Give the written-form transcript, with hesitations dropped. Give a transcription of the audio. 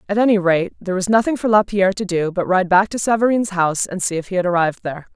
At any rate, there was nothing for Lapierre to do but ride back to Savarine's house and see if he had arrived there.